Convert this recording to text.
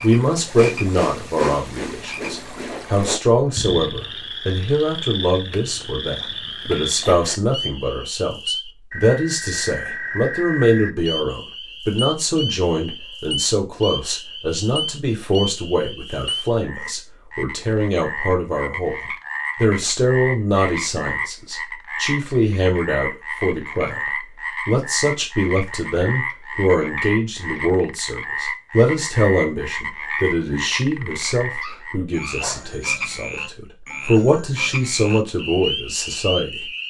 We must break the knot of our obligations, how strong soever, and hereafter love this or that, but espouse nothing but ourselves. That is to say, let the remainder be our own, but not so joined and so close as not to be forced away without flaying us, or tearing out part of our whole. There are sterile, knotty sciences, chiefly hammered out for the crowd. Let such be left to them who are engaged in the world's service. Let us tell ambition that it is she herself who gives us a taste of solitude. For what does she so much avoid as society?